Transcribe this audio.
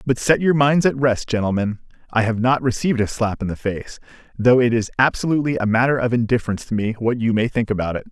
But set your minds at rest, gentlemen. I have not received a slap in the face, though it is absolutely a matter of indifference to me what you may think about it.